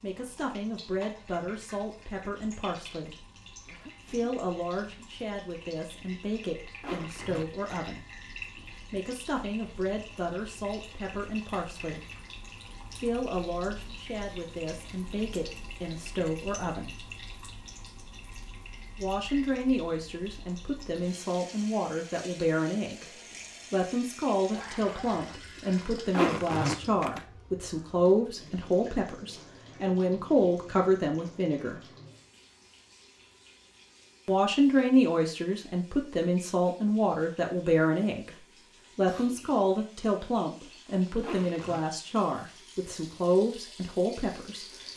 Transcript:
Make a stuffing of bread, butter, salt, pepper, and parsley. Fill a large shad with this and bake it in a stove or oven. Make a stuffing of bread, butter, salt, pepper, and parsley. Fill a large shad with this and bake it in a stove or oven. Wash and drain the oysters and put them in salt and water that will bear an egg. Let them scald till plump and put them in a glass jar with some cloves and whole peppers, and when cold, cover them with vinegar. Wash and drain the oysters and put them in salt and water that will bear an egg. Let them scald till plump and put them in a glass jar with some cloves and whole peppers,